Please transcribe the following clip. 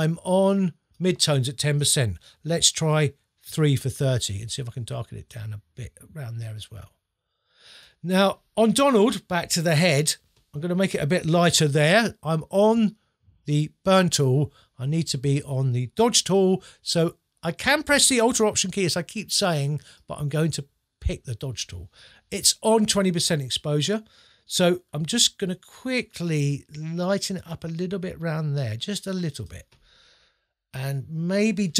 I'm on midtones at 10%. Let's try 3 for 30 and see if I can darken it down a bit around there as well. Now, on Donald, back to the head, I'm going to make it a bit lighter there. I'm on the burn tool. I need to be on the dodge tool. So I can press the Alt or Option key, as I keep saying, but I'm going to pick the dodge tool. It's on 20% exposure. So I'm just going to quickly lighten it up a little bit around there, just a little bit. And maybe